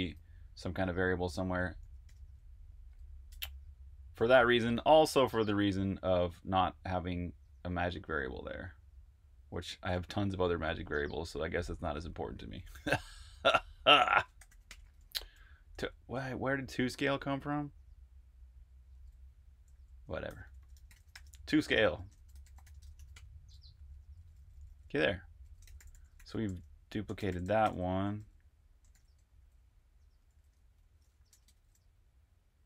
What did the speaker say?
some kind of variable somewhere. For that reason, also for the reason of not having a magic variable there, which I have tons of other magic variables, so I guess it's not as important to me. Where did 2-scale come from? Whatever. 2-scale. Okay, there. So we've duplicated that one.